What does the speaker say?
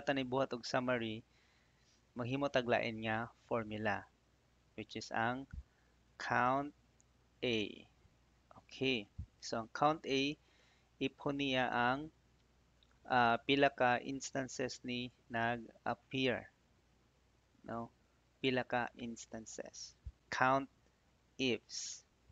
ni buhat og summary, maghimo taglain nga formula, which is ang count A. Okay. So, ang count A, ipon niya ang pila ka instances ni nag-appear. No? Pila ka instances. Count ifs.